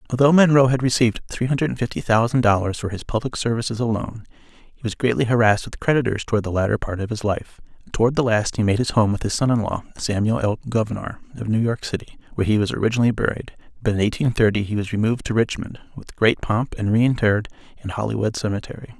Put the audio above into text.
Although Monroe had received $350,000 for his public services alone, he was greatly harassed with creditors toward the latter part of his life. Toward the last, he made his home with his son-in-law, Samuel L. Gouverneur of New York City, where he was originally buried, but in 1830 he was removed to Richmond with great pomp and reinterred in Hollywood Cemetery.